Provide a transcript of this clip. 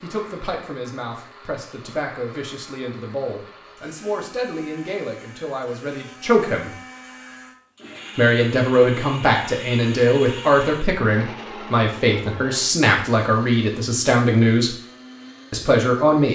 He took the pipe from his mouth, pressed the tobacco viciously into the bowl, and swore steadily in Gaelic until I was ready to choke him. Marianne Devereux had come back to Annandale with Arthur Pickering. My faith in her snapped like a reed at this astounding news. His pleasure on me.